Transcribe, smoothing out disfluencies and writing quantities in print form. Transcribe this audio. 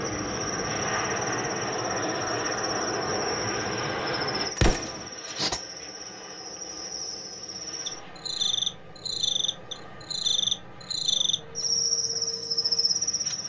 (no speech)